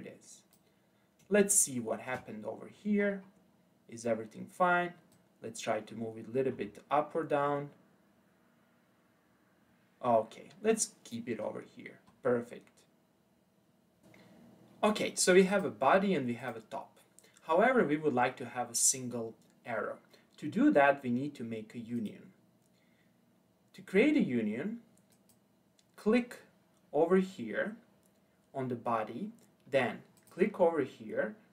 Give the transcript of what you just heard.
it is. Let's see what happened over here. Is everything fine? Let's try to move it a little bit up or down. Okay, let's keep it over here. Perfect. Okay, so we have a body and we have a top. However, we would like to have a single arrow. To do that, we need to make a union. To create a union, click over here on the body, then click over here